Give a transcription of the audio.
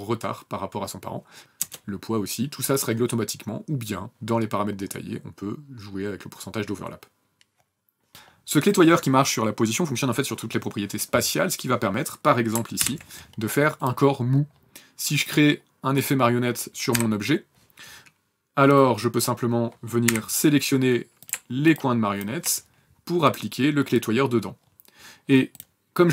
retard par rapport à son parent. Le poids aussi, tout ça se règle automatiquement, ou bien, dans les paramètres détaillés, on peut jouer avec le pourcentage d'overlap. Ce clétoyeur qui marche sur la position fonctionne en fait sur toutes les propriétés spatiales, ce qui va permettre, par exemple ici, de faire un corps mou. Si je crée un effet marionnette sur mon objet, alors je peux simplement venir sélectionner les coins de marionnettes pour appliquer le clétoyeur dedans. Et